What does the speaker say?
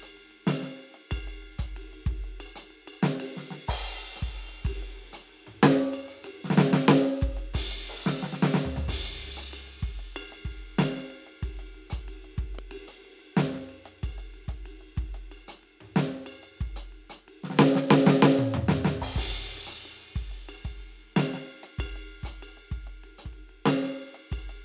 (no speech)